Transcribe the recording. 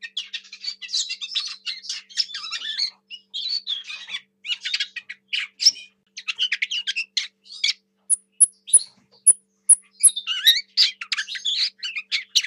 (no speech)